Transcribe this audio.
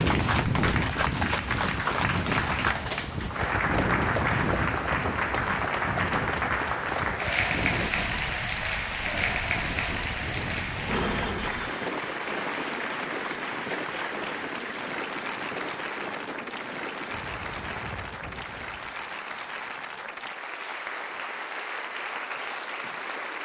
(no speech)